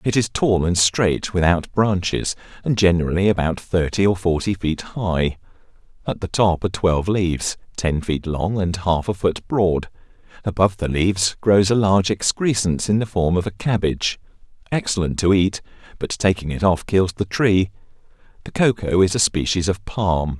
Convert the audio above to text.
It is tall and straight without branches, and generally about 30 or 40 feet high. At the top are 12 leaves, 10 feet long and half a foot broad. Above the leaves grows a large excrescence in the form of a cabbage. Excellent to eat, but taking it off kills the tree. The cocoa is a species of palm.